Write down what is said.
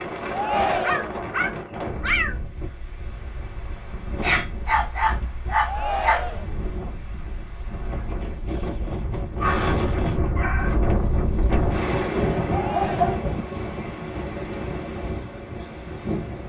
(no speech)